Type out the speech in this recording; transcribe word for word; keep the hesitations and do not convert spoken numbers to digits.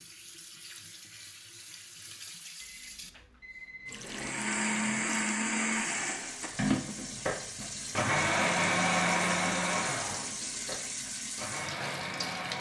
(no speech)